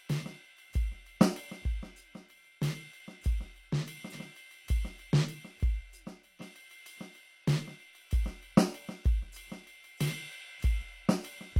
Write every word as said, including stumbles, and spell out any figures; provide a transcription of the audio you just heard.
(no speech)